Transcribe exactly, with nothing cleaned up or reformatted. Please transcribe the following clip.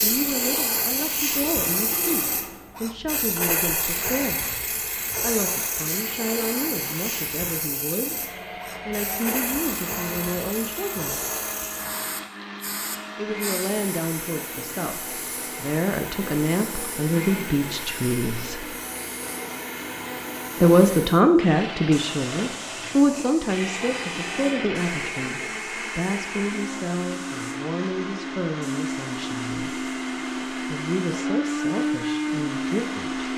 You were little, I let you go in your seat and sheltered you against the storm. I let the sun shine on you as much as ever he would, and I treated you as if you were my own children. It was in the land down towards the south. There I took a nap under the beech trees. There was the tomcat, to be sure, who would sometimes sit at the foot of the apple tree, basking himself and warming his fur in the sunshine. But he was so selfish and indifferent.